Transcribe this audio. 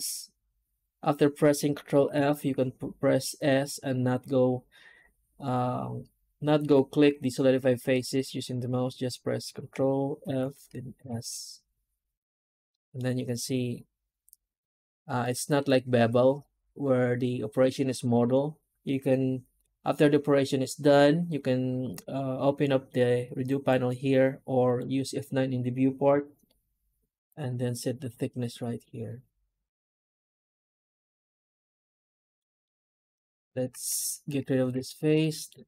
After pressing Ctrl F, you can press S and not go click the solidify faces using the mouse. Just press Ctrl F and S, and then you can see it's not like bevel where the operation is model. You can, after the operation is done, you can open up the redo panel here or use F9 in the viewport and then set the thickness right here. Let's get rid of this face.